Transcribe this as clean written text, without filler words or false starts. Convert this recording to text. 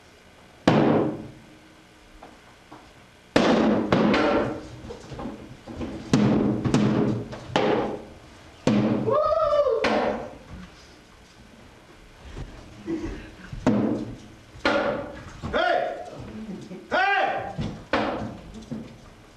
(no speech)